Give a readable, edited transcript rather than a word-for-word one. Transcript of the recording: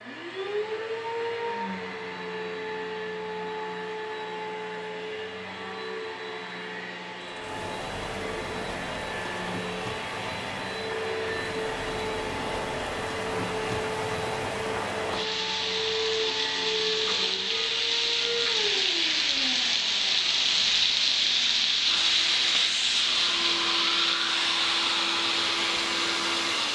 (no speech)